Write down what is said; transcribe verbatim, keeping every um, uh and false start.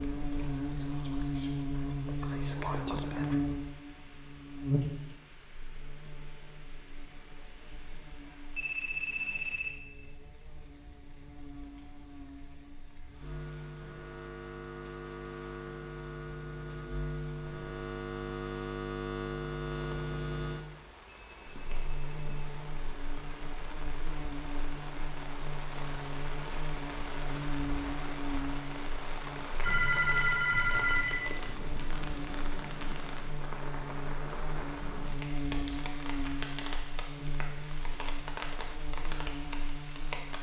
Please want to spin.